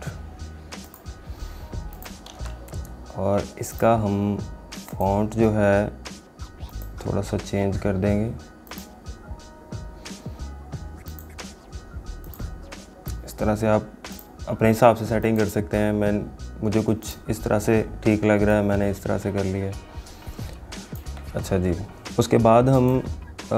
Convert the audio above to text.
और इसका हम फ़ॉन्ट जो है थोड़ा सा चेंज कर देंगे। इस तरह से आप अपने हिसाब से सेटिंग कर सकते हैं। मुझे कुछ इस तरह से ठीक लग रहा है, मैंने इस तरह से कर लिया। अच्छा जी, उसके बाद हम